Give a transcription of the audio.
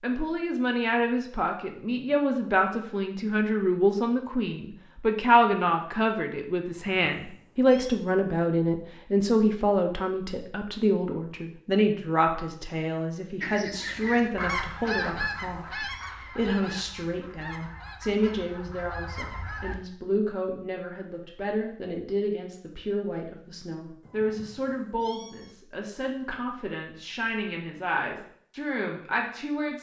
and pulling his money out of his pocket, Mitya was about to fling 200 rubles on the queen, but Kalganov covered it with his hand. He likes to run about in it, and so he followed Tommy Tit up to the old orchard. Then he dropped his tail as if he hadn't strength enough to hold it like a paw. It hung straight down. Sammy Jay was there also, and his blue coat never had looked better than it did against the pure white of the snow. There was a sort of boldness, a sudden confidence shining in his eyes. "Groom, I've 2 words